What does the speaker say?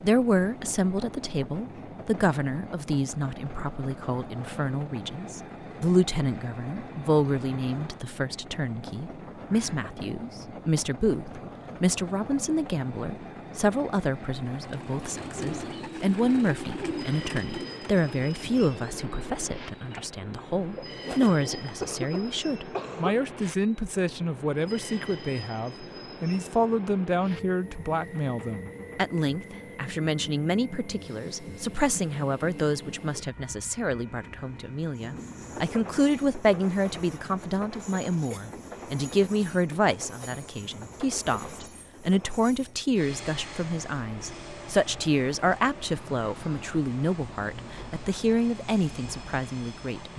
There were assembled at the table the governor of these not improperly called infernal regions, the lieutenant governor, vulgarly named the first turnkey, Miss Matthews, Mr. Booth, Mr. Robinson the gambler, several other prisoners of both sexes, and one Murphy, an attorney. There are very few of us who profess it and understand the whole, nor is it necessary we should. Myerst is in possession of whatever secret they have, and he's followed them down here to blackmail them. At length, after mentioning many particulars, suppressing, however, those which must have necessarily brought it home to Amelia, I concluded with begging her to be the confidante of my amour, and to give me her advice on that occasion. He stopped, and a torrent of tears gushed from his eyes. Such tears are apt to flow from a truly noble heart at the hearing of anything surprisingly great